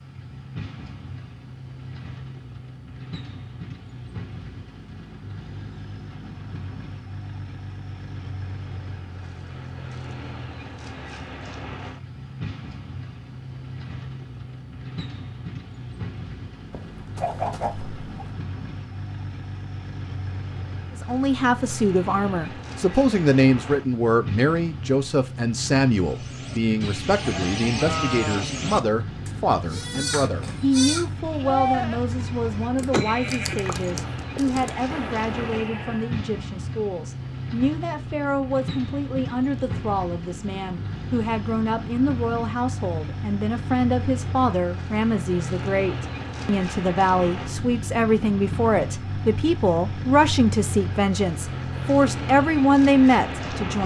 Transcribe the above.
Only half a suit of armor. Supposing the names written were Mary, Joseph, and Samuel, being respectively the investigator's mother, father, and brother. He knew full well that Moses was one of the wisest sages who had ever graduated from the Egyptian schools. Knew that Pharaoh was completely under the thrall of this man, who had grown up in the royal household and been a friend of his father, Ramesses the Great. Into the valley sweeps everything before it. The people, rushing to seek vengeance, forced everyone they met to join